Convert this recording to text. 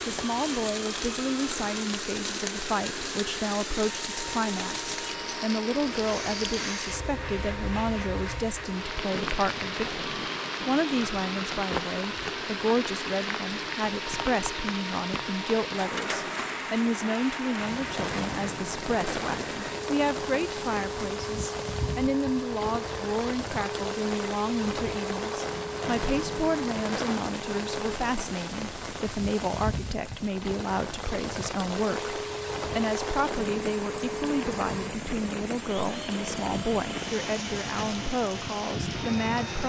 The small boy was busily reciting the phases of the fight, which now approached its climax, and the little girl evidently suspected that her monitor was destined to play the part of victor. One of these wagons, by the way, a gorgeous red one, had "Express" painted on it in gilt letters, and was known to the younger children as the "'Spress" wagon. We have great fireplaces, and in them the logs roar and crackle during the long winter evenings. My pasteboard lamps and monitors were fascinating, if a naval architect may be allowed to praise his own work, and as property they were equally divided between the little girl and the small boy. Sir Edgar Allan Poe calls "the mad